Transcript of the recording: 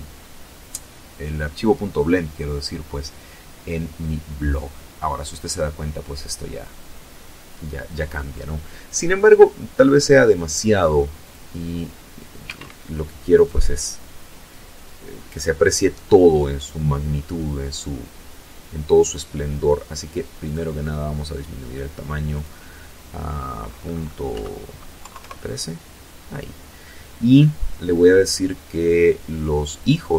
archivo .blend, quiero decir, pues, en mi blog. Ahora, si usted se da cuenta, pues esto ya cambia, ¿no? Sin embargo, tal vez sea demasiado, y lo que quiero, pues, es que se aprecie todo en su magnitud, en todo su esplendor. Así que, primero que nada, vamos a disminuir el tamaño a .13, ahí. Y le voy a decir que los hijos